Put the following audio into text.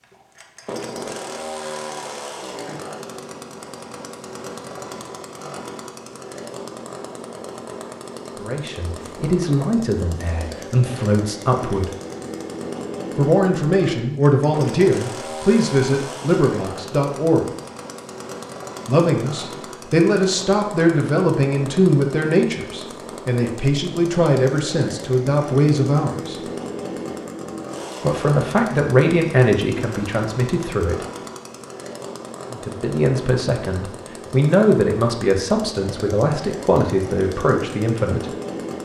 It is lighter than air and floats upward. For more information or to volunteer, please visit LibriVox.org. Loving us, they let us stop their developing in tune with their natures, and they've patiently tried ever since to adopt ways of ours. But from the fact that radiant energy can be transmitted through it to billions per second, we know that it must be a substance with elastic qualities that approach the infinite.